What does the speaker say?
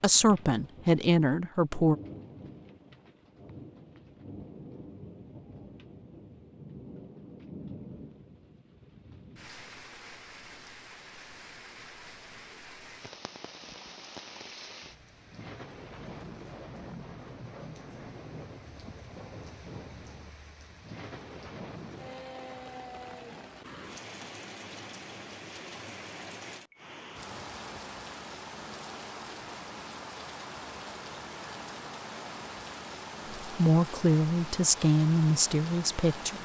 A serpent had entered her poor more clearly to scan the mysterious picture.